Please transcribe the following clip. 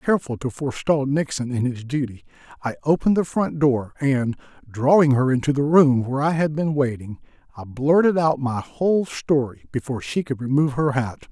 careful to forestall Nixon in his duty, I opened the front door and, drawing her into the room where I had been waiting, I blurted out my whole story before she could remove her hat.